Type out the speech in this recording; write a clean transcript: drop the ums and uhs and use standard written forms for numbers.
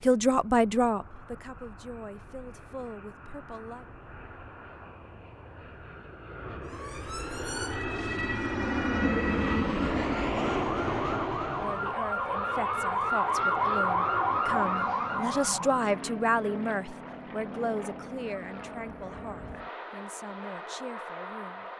till drop by drop the cup of joy filled full with purple light. Where the earth infects our thoughts with gloom, come, let us strive to rally mirth, where glows a clear and tranquil hearth in some more cheerful room.